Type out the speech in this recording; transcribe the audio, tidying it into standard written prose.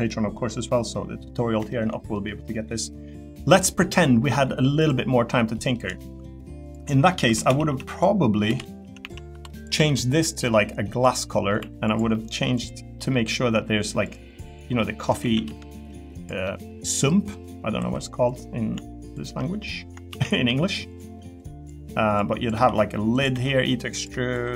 Patreon, of course, as well, so the tutorial here and up will be able to get this. Let's pretend we had a little bit more time to tinker. In that case, I would have probably changed this to like a glass color, and I would have changed to make sure that there's like, you know, the coffee sump. I don't know what it's called in this language, in English. But you'd have like a lid here, E to extrude.